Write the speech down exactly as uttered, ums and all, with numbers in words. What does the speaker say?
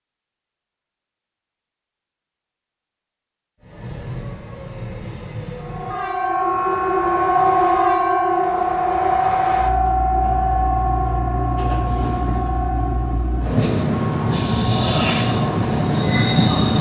(no speech)